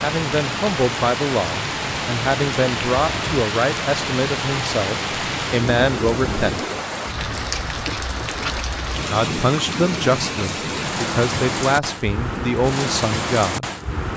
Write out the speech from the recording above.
having been humbled by the law, and having been brought to a right estimate of himself, a man will repent. God punished them justly, because they blasphemed the only Son of God.